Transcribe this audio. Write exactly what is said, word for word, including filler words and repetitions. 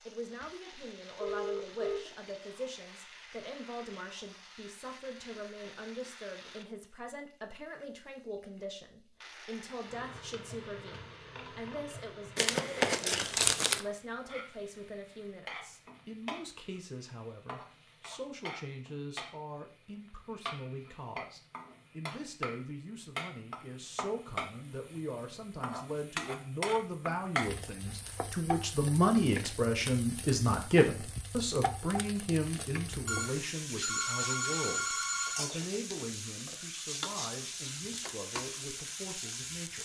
It was now the opinion, or rather the wish, of the physicians that M. Valdemar should be suffered to remain undisturbed in his present, apparently tranquil condition, until death should supervene, and this, it was generally agreed, must now take place within a few minutes. In most cases, however, social changes are impersonally caused. In this day, the use of money is so common that we are sometimes led to ignore the value of things to which the money expression is not given. This of bringing him into relation with the outer world, of enabling him to survive in his struggle with the forces of nature.